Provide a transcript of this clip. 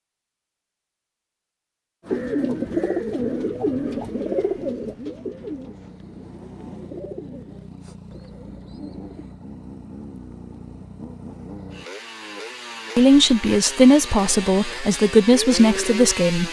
Feeling should be as thin as possible, as the goodness was next to the skin.